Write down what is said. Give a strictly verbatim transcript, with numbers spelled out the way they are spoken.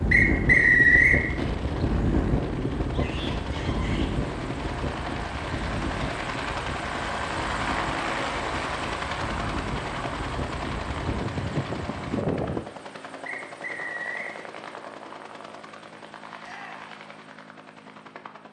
(no speech)